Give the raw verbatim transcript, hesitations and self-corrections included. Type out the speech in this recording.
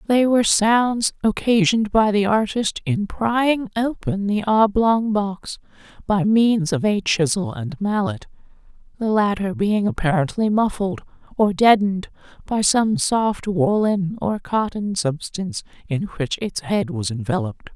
They were sounds occasioned by the artist in prying open the oblong box by means of a chisel and mallet, the latter being apparently muffled or deadened by some soft woolen or cotton substance in which its head was enveloped.